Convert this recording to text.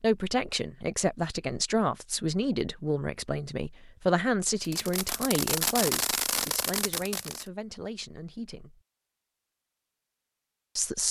No protection, except that against drafts, was needed, Walmer explained to me, for the Han cities were entirely enclosed, with splendid arrangements for ventilation and heating.